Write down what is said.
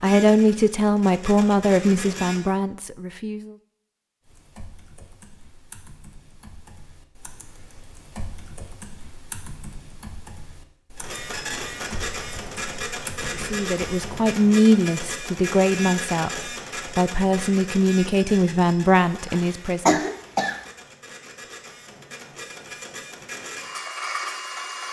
I had only to tell my poor mother of Mrs. Van Brandt's refusal. See that it was quite needless to degrade myself by personally communicating with Van Brandt in his prison.